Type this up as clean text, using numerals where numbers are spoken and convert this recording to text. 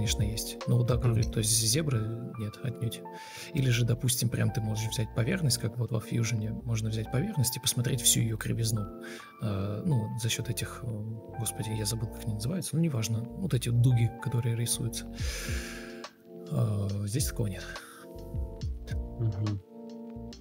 конечно, есть. Но вот так, то есть зебры нет, отнюдь. Или же, допустим, прям ты можешь взять поверхность, как вот во Fusion можно взять поверхность и посмотреть всю ее кривизну. Ну, за счет этих, господи, я забыл, как они называются, но неважно, вот эти дуги, которые рисуются. Здесь такого нет.